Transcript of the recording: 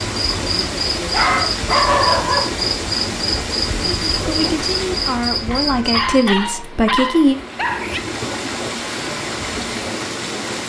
We continue our warlike activities by kicking it.